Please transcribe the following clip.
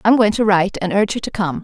I'm going to write and urge you to come.